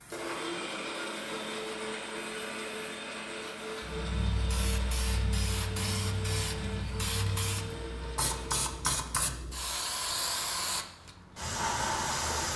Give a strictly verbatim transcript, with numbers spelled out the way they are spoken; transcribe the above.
(no speech)